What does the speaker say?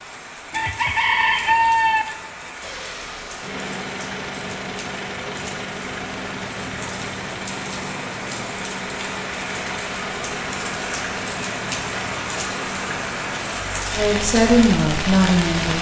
Setting of 9